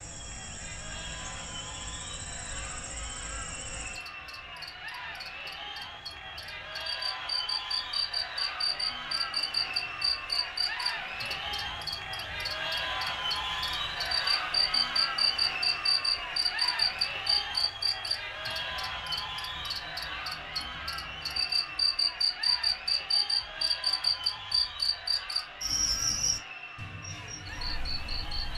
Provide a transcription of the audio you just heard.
(no speech)